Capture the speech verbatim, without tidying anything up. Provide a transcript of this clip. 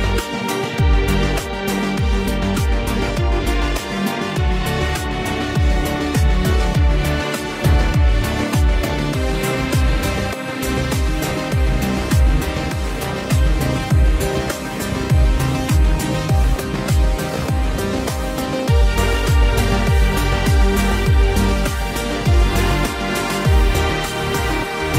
(no speech)